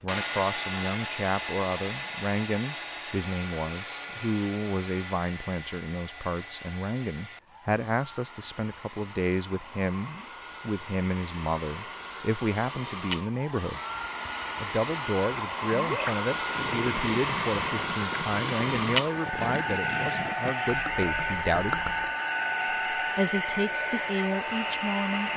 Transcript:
run across some young chap or other, Rangan, his name was, who was a vine planter in those parts, and Rangan had asked us to spend a couple of days with him and his mother, if we happened to be in the neighborhood. A double door with a grill in front of it, he repeated for the 15th time. Rangan merely replied that it wasn't our good faith he doubted. As he takes the air each morning